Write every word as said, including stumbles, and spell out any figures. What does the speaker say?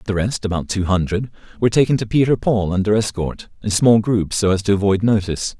The rest, about two hundred, were taken to Peter Paul under escort, in small groups so as to avoid notice.